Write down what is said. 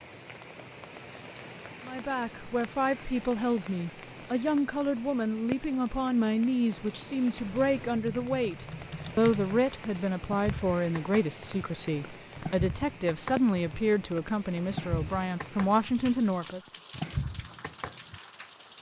My back, where 5 people held me. A young colored woman leaping upon my knees, which seemed to break under the weight. Though the writ had been applied for in the greatest secrecy, a detective suddenly appeared to accompany Mr. O'Brien from Washington to Norfolk.